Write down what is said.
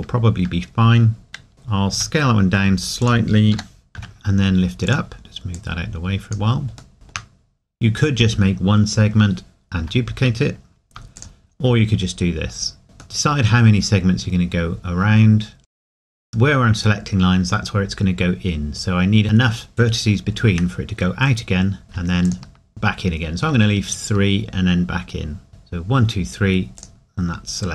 probably be fine. I'll scale that one down slightly and then lift it up. Just move that out of the way for a while. You could just make one segment and duplicate it, or you could just do this. Decide how many segments you're going to go around. Where I'm selecting lines, that's where it's going to go in. So I need enough vertices between for it to go out again and then back in again. So I'm going to leave 3 and then back in. So 1, 2, 3, and that's selected.